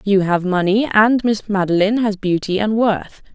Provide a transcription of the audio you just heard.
You have money, and Miss Madeline has beauty and worth.